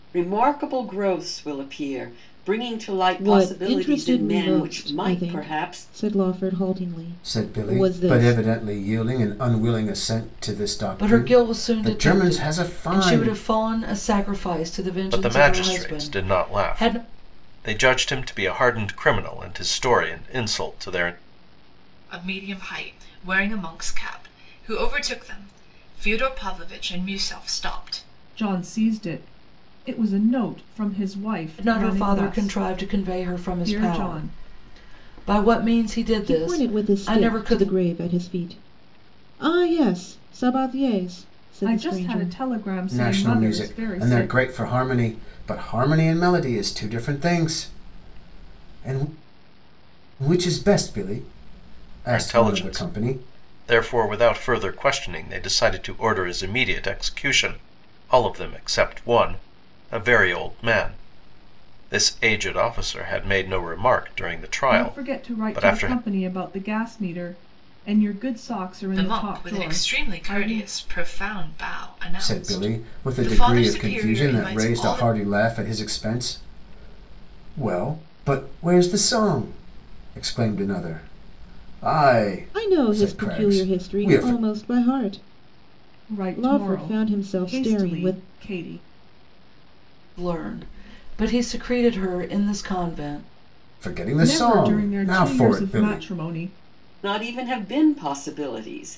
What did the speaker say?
Remarkable growths will appear, bringing to light possibilities in men which might, perhaps, said Lawford haltingly, said Billy, but evidently yielding an unwilling assent to this doctrine. But her guilt was soon detected, Germans has a fine, and she would have fallen a sacrifice to the vengeance of her husband. But the magistrates did not laugh. They judged him to be a hardened criminal, and his story an insult to their... of medium height, wearing a monk's cap, who overtook them. Fyodor Pavlovitch and Miusov stopped. John seized it. It was a note from his wife. Did not her father contrive to convey her from his power? John. By what means he did this, pointed with his stick I never could... to the grave at his feet. Ah, yes, Sabathier's, said the stranger. I just had a telegram saying National Mother music, is very and sick. They're great for harmony, but harmony and melody is two different things. And which is best, Billy? Asked one of the company. Therefore, without further questioning, they decided to order his immediate execution, all of them except one, a very old man. This aged officer had made no remark during the trial. Don't forget to write to the company about the gas meter, and your good socks are in the top drawer. The monk, with an extremely courteous, profound bow, announced, said Billy, with a degree of confusion that raised a hearty laugh at his expense. Well, but where's the song? Exclaimed another. I know his peculiar history almost by heart. Right, Lawford found himself staring with Katie. Learned, but he secreted her in this convent. Forgetting the song. During their 2 years of matrimony. Not even have been possibilities.